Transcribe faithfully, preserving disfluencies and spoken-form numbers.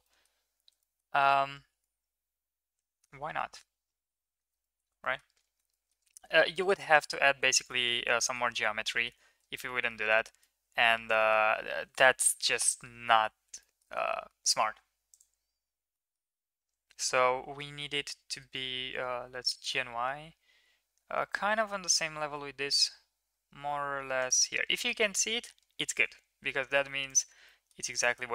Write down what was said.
Um, why not, right? Uh, you would have to add basically uh, some more geometry if you wouldn't do that, and uh, that's just not uh, smart. So we need it to be, uh, let's G N Y, uh, kind of on the same level with this, more or less here. If you can see it, it's good, because that means it's exactly what